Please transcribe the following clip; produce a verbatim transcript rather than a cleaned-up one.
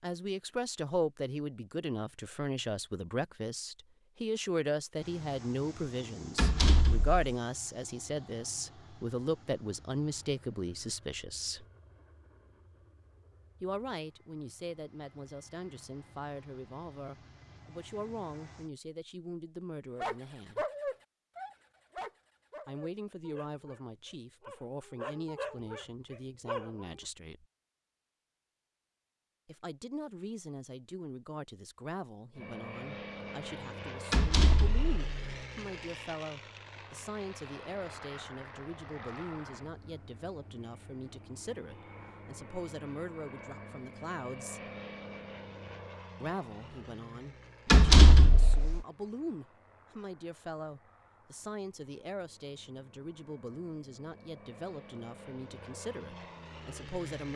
As we expressed a hope that he would be good enough to furnish us with a breakfast, he assured us that he had no provisions, regarding us, as he said this, with a look that was unmistakably suspicious. You are right when you say that Mademoiselle Stangerson fired her revolver, but you are wrong when you say that she wounded the murderer in the hand. I'm waiting for the arrival of my chief before offering any explanation to the examining magistrate. If I did not reason as I do in regard to this gravel, he went on, I should have to assume a balloon. My dear fellow, the science of the aerostation of dirigible balloons is not yet developed enough for me to consider it, and suppose that a murderer would drop from the clouds. Gravel, he went on, I should have to assume a balloon. My dear fellow, the science of the aerostation of dirigible balloons is not yet developed enough for me to consider it, and suppose that a